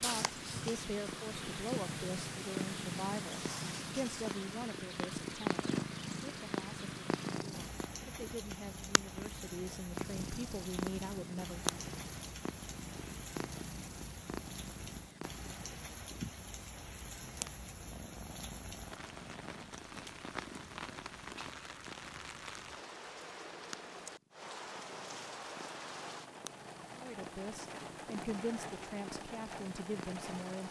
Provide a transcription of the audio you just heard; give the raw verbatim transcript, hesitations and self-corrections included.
But this they are forced to blow up this for their own survival, against every one of their basic tenets. Their philosophy is pure. If they didn't have the universities and the trained people we need, I would never have it. This and convinced the tramp's captain to give them some more